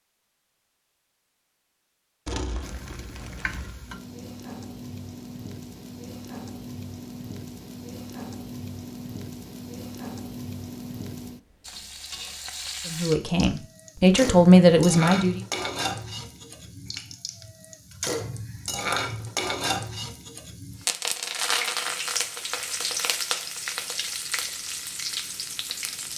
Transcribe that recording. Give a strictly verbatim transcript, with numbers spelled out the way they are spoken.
Who it came. Nature told me that it was my duty.